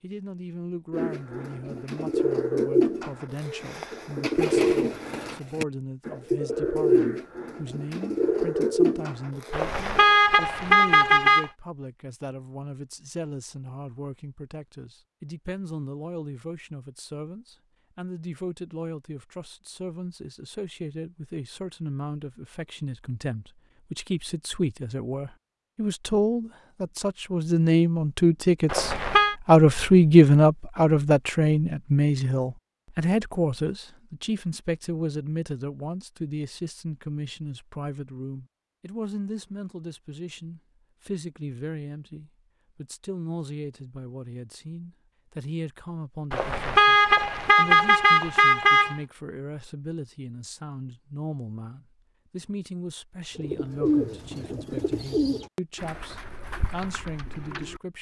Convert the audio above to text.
He did not even look round when he heard the mutter of the word confidential from the principal subordinate of his department, whose name, printed sometimes in the paper, was familiar to the great public as that of one of its zealous and hard-working protectors. It depends on the loyal devotion of its servants, and the devoted loyalty of trusted servants is associated with a certain amount of affectionate contempt, which keeps it sweet, as it were. He was told that such was the name on 2 tickets out of 3 given up out of that train at Maze Hill. At headquarters, the chief inspector was admitted at once to the assistant commissioner's private room. It was in this mental disposition, physically very empty, but still nauseated by what he had seen, that he had come upon the professor. Under these conditions, which make for irascibility in a sound, normal man, this meeting was specially unwelcome to Chief Inspector Heat. 2 chaps, answering to the description